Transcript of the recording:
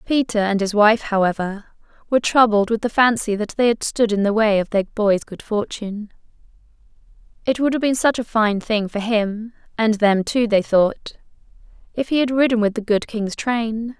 Peter and his wife, however, were troubled with the fancy that they had stood in the way of their boy's good fortune. It would have been such a fine thing for him, and them too, they thought, if he had ridden with the good king's train,